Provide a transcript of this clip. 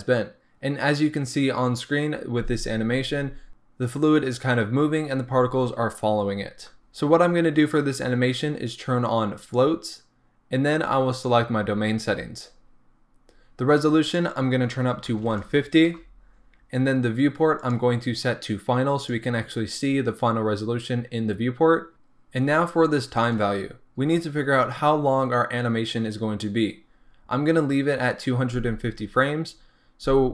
spent. And as you can see on screen with this animation, the fluid is kind of moving and the particles are following it. So what I'm going to do for this animation is turn on floats, and then I will select my domain settings. The resolution I'm going to turn up to 150, and then the viewport I'm going to set to final so we can actually see the final resolution in the viewport. And now for this time value, we need to figure out how long our animation is going to be. I'm going to leave it at 250 frames. So